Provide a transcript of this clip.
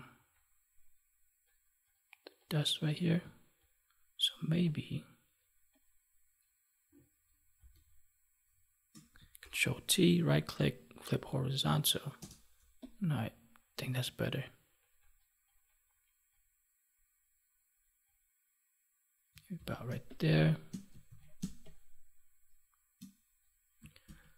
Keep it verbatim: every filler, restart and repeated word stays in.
dust right here. So maybe Control T, right click, flip horizontal. No, I think that's better. About right there.